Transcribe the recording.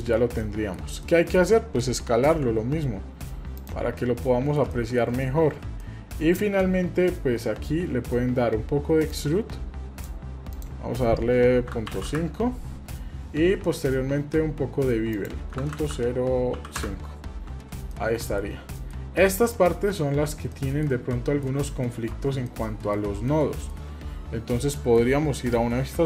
ya lo tendríamos. ¿Qué hay que hacer? Pues escalarlo, lo mismo, para que lo podamos apreciar mejor. Y finalmente pues aquí le pueden dar un poco de extrude, vamos a darle 0.5 y posteriormente un poco de bevel, 0.05, ahí estaría. Estas partes son las que tienen de pronto algunos conflictos en cuanto a los nodos, entonces podríamos ir a una vista